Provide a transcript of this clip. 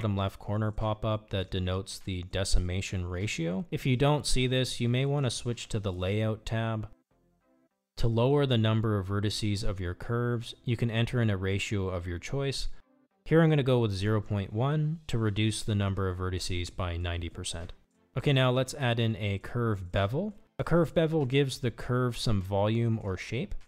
bottom left corner pop-up that denotes the decimation ratio. If you don't see this, you may want to switch to the Layout tab. To lower the number of vertices of your curves, you can enter in a ratio of your choice. Here I'm going to go with 0.1 to reduce the number of vertices by 90%. Okay, now let's add in a curve bevel. A curve bevel gives the curve some volume or shape.